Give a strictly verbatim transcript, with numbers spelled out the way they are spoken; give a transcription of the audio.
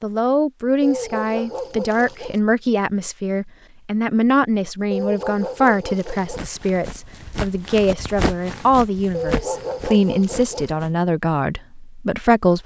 The low, brooding sky, the dark and murky atmosphere, and that monotonous rain would have gone far to depress the spirits of the gayest reveler in all the universe. Clene insisted on another guard, but Freckles